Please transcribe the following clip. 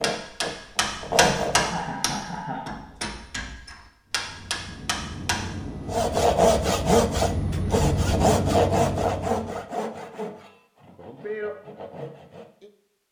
(no speech)